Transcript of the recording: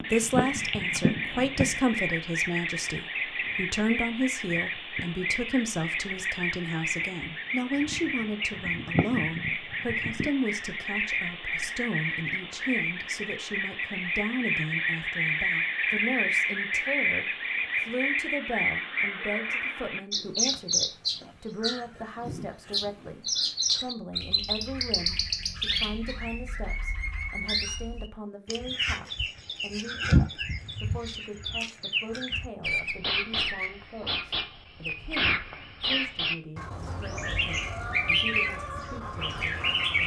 This last answer quite discomfited His Majesty, who turned on his heel and betook himself to his counting-house again. Now when she wanted to run alone, her custom was to catch up a stone in each hand so that she might come down again after a bout. The nurse, in terror, flew to the bell and begged the footman who answered it to bring up the house steps directly. Trembling in every limb, she climbed upon the steps and had to stand upon the very top and reach up before she could catch the floating tail of the baby's long clothes. The king praised the beauty of the and he did not speak to her.